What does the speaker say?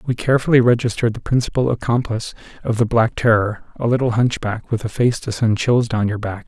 We carefully registered the principal accomplice of the Black Terror, a little hunchback with a face to send chills down your back.